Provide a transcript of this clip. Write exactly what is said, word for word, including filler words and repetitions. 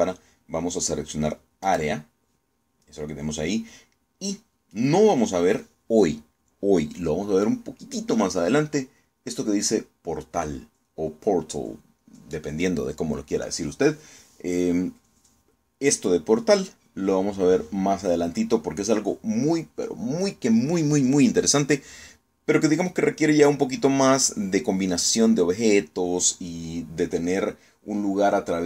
lámpara, vamos a seleccionar área, eso es lo que tenemos ahí, y no vamos a ver hoy, hoy lo vamos a ver un poquitito más adelante, esto que dice portal o portal, dependiendo de cómo lo quiera decir usted. Eh, esto de portal lo vamos a ver más adelantito porque es algo muy, pero muy, que muy, muy, muy interesante, pero que digamos que requiere ya un poquito más de combinación de objetos y de tener un lugar a través